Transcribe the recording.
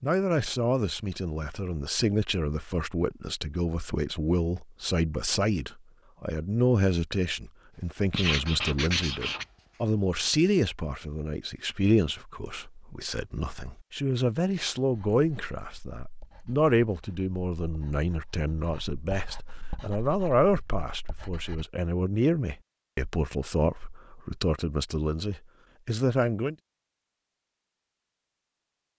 Now that I saw the Smeaton letter and the signature of the first witness to Gilverthwaite's will side by side, I had no hesitation in thinking as Mr. Lindsay did. Of the more serious part of the night's experience, of course, we said nothing. She was a very slow-going craft, that, not able to do more than 9 or 10 knots at best, and another hour passed before she was anywhere near me. Portlethorpe, retorted Mr. Lindsay, is that I'm going to